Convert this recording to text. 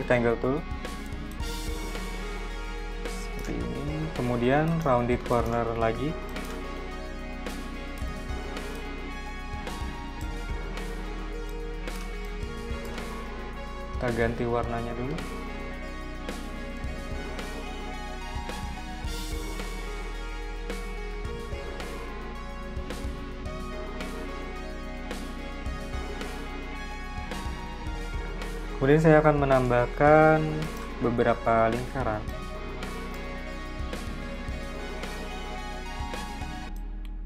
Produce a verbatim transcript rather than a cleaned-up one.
rectangle tool seperti ini, kemudian rounded corner lagi, kita ganti warnanya dulu. Kemudian saya akan menambahkan beberapa lingkaran.